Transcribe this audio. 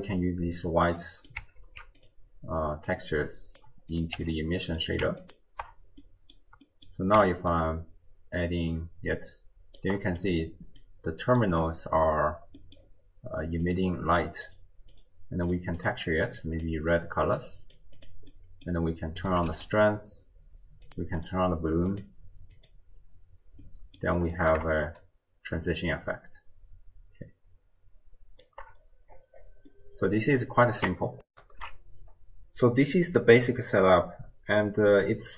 You can use these white textures into the emission shader. So now if I'm adding it, then you can see the terminals are emitting light, and then we can texture it, maybe red colors, and then we can turn on the strength, we can turn on the bloom, then we have a transition effect. Okay. So this is quite simple. So this is the basic setup, and it's